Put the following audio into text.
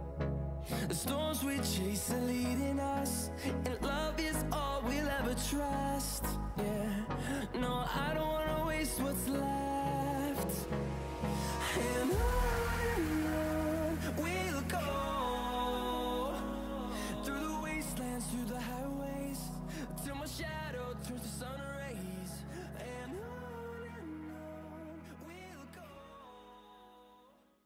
The storms we chase are leading us, and love is all we'll ever trust. Yeah, no, I don't wanna waste what's left. And on we'll go, through the wastelands, through the highways, till my shadow turns to sun rays. And on